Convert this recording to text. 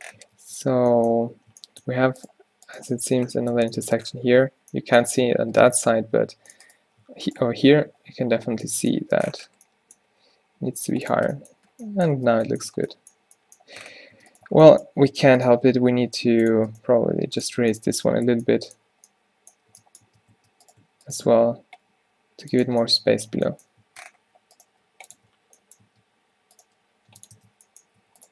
So we have, as it seems, another intersection here. You can't see it on that side, but over here you can definitely see that it needs to be higher. And now it looks good. Well, we can't help it. We need to probably just raise this one a little bit as well to give it more space below.